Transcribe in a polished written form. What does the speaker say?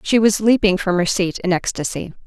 She was leaping from her seat in ecstasy.